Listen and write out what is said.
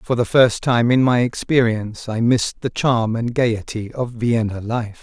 For the first time in my experience, I missed the charm and gaiety of Vienna life.